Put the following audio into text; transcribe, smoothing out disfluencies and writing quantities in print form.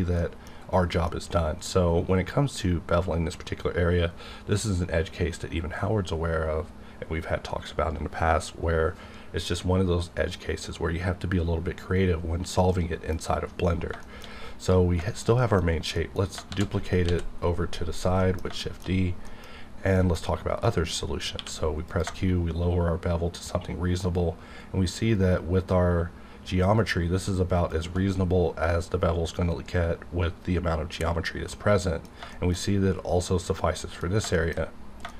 that our job is done. So when it comes to beveling this particular area, this is an edge case that even Howard's aware of, and we've had talks about in the past, where it's just one of those edge cases where you have to be a little bit creative when solving it inside of Blender. So we still have our main shape. Let's duplicate it over to the side with Shift D, and let's talk about other solutions. So we press Q, we lower our bevel to something reasonable, and we see that with our geometry, this is about as reasonable as the bevel is going to get with the amount of geometry that's present, and we see that it also suffices for this area.